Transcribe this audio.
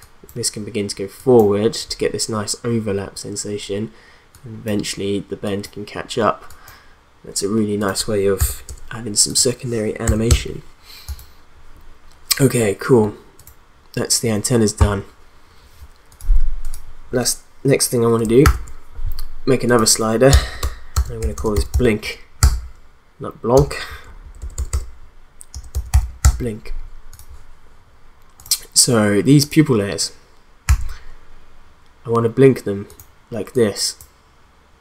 this can begin to go forward to get this nice overlap sensation, and eventually the bend can catch up. That's a really nice way of adding some secondary animation. Okay, cool. That's the antennas done. Next thing I want to do, make another slider. I'm going to call this blink, not blonk. Blink. So these pupil layers, I want to blink them like this.